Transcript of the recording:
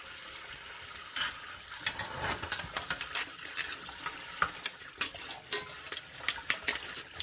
(no speech)